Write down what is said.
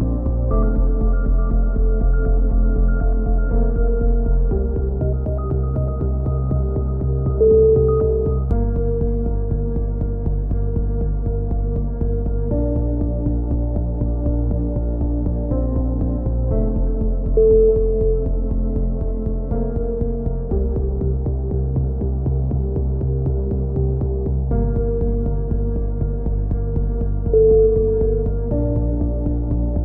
(no speech)